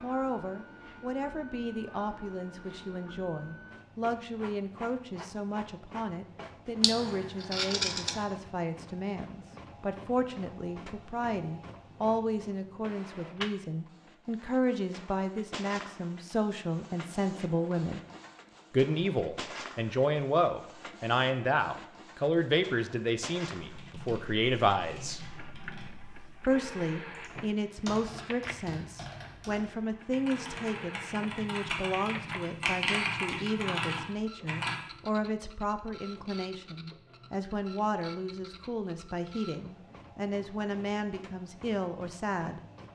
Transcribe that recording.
Moreover, whatever be the opulence which you enjoy, luxury encroaches so much upon it that no riches are able to satisfy its demands. But fortunately, propriety, always in accordance with reason, encourages by this maxim social and sensible women. Good and evil, and joy and woe, and I and thou, colored vapors did they seem to me before creative eyes. Firstly, in its most strict sense, when from a thing is taken something which belongs to it by virtue either of its nature or of its proper inclination, as when water loses coolness by heating, and as when a man becomes ill or sad,